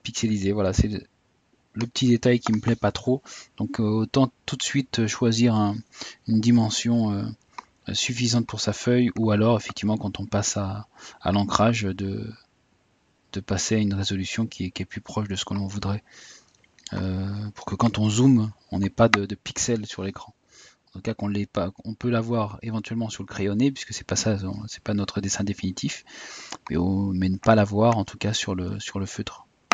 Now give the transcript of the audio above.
pixelisé. Voilà, c'est le petit détail qui me plaît pas trop. Donc autant tout de suite choisir une dimension suffisante pour sa feuille, ou alors effectivement quand on passe à l'ancrage de passer à une résolution qui est plus proche de ce que l'on voudrait, pour que quand on zoome, on n'ait pas de pixels sur l'écran. En tout cas qu'on l'ait pas, on peut l'avoir éventuellement sur le crayonné, puisque c'est pas ça, c'est pas notre dessin définitif, mais ne pas l'avoir en tout cas sur le feutre.